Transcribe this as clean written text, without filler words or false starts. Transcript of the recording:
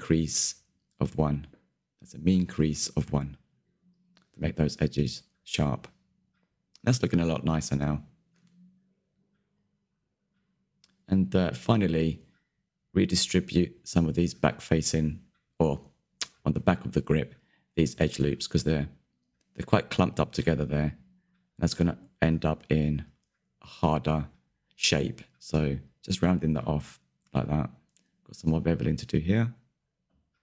crease of 1. That's a mean crease of 1 to make those edges sharp. That's looking a lot nicer now. And finally, redistribute some of these back facing, or on the back of the grip, these edge loops, because they're quite clumped up together there. That's going to end up in a harder shape. So just rounding that off like that. Got some more beveling to do here.